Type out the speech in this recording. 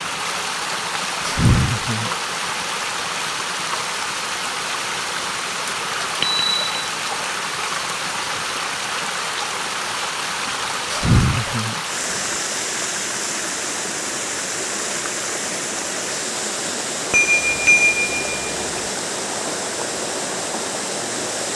(no speech)